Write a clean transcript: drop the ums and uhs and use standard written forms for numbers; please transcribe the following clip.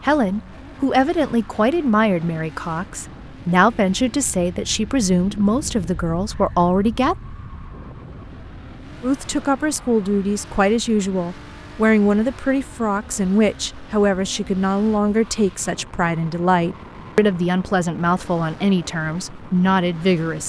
Helen, who evidently quite admired Mary Cox, now ventured to say that she presumed most of the girls were already gathered. Ruth took up her school duties quite as usual, wearing one of the pretty frocks in which, however, she could no longer take such pride and delight. Rid of the unpleasant mouthful on any terms, nodded vigorously.